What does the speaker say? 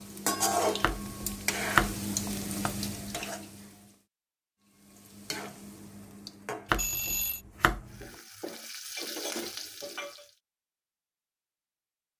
(no speech)